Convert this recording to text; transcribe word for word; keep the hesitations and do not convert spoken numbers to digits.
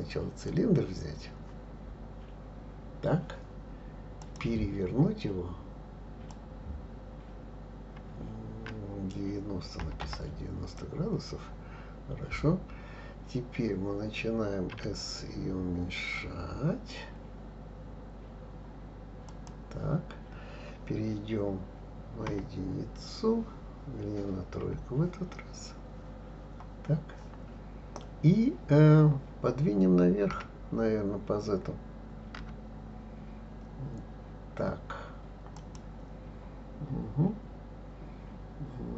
Сначала цилиндр взять, так, перевернуть его, девяносто написать, девяносто градусов, хорошо. Теперь мы начинаем S и уменьшать, так, перейдем на единицу, вернее на тройку в этот раз, так, и э, подвинем наверх, наверное, по Z. Так. Угу.